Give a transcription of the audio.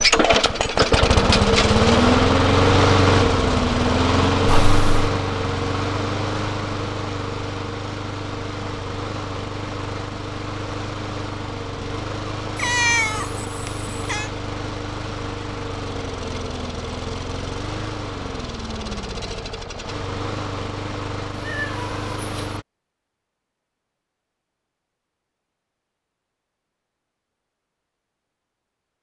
(no speech)